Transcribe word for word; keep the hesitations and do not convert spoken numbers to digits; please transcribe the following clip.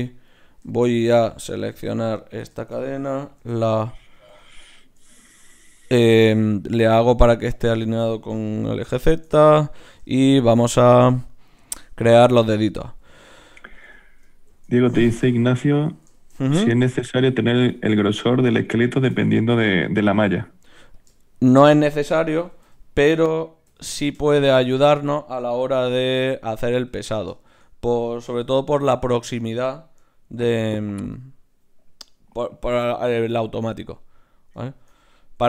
Voy a seleccionar esta cadena, la eh, le hago para que esté alineado con el eje Z y vamos a crear los deditos. Diego, te dice Ignacio, uh-huh. si es necesario tener el, el grosor del esqueleto dependiendo de, de la malla. No es necesario, pero sí puede ayudarnos a la hora de hacer el pesado, por, sobre todo por la proximidad de por, por el automático, ¿vale?